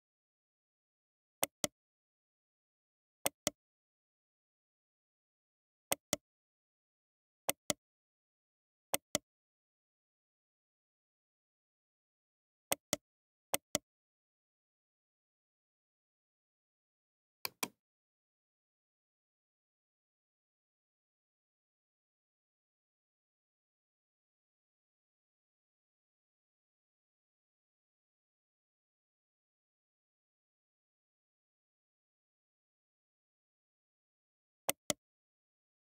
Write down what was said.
(no speech)